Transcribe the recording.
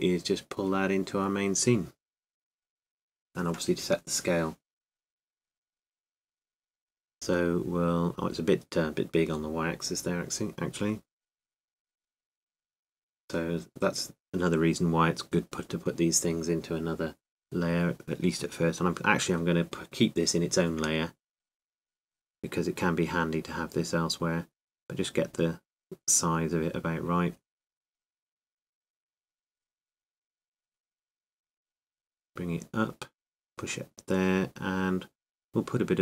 is just pull that into our main scene, and obviously to set the scale. So we'll, it's a bit big on the y-axis there actually. So that's another reason why it's good to put these things into another layer, at least at first. And I'm going to keep this in its own layer because it can be handy to have this elsewhere. But just get the size of it about right. Bring it up, push it there, and we'll put a bit